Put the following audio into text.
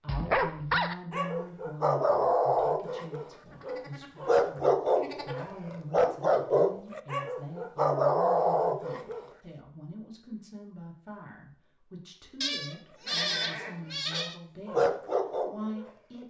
Out on Melbourne Island, the temperatures fell instructionally, and I went to bed as that when it was consumed by fire, which to it was a mortal death. Why, it